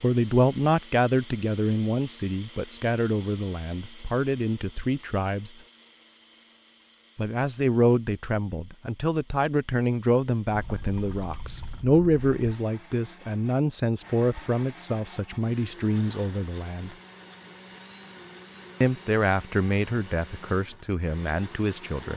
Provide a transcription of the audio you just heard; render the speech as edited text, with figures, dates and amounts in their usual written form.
For they dwelt not gathered together in one city, but scattered over the land, parted into 3 tribes. But as they rowed they trembled, until the tide returning drove them back within the rocks. No river is like this, and none sends forth from itself such mighty streams over the land. The nymph thereafter made her death accursed to him and to his children.